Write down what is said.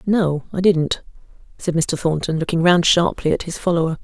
"No, I didn't," said Mr. Thornton, looking round sharply at his follower.